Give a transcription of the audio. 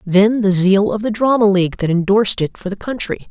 then the zeal of the Drama League that endorsed it for the country.